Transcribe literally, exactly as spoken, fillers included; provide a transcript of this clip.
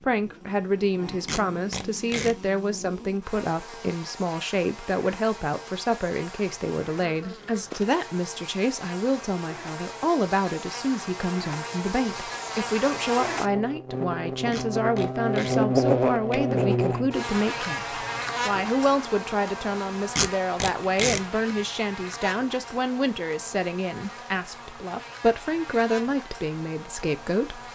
Frank had redeemed his promise to see that there was something put up in small shape that would help out for supper in case they were delayed. "As to that, Mister Chase, I will tell my father all about it as soon as he comes home from the bank. If we don't show up by night, why, chances are we found ourselves so far away that we concluded to make camp. Why, who else would try to turn on Mister Darrel that way and burn his shanties down just when winter is setting in?" asked Bluff. But Frank rather liked being made the scapegoat.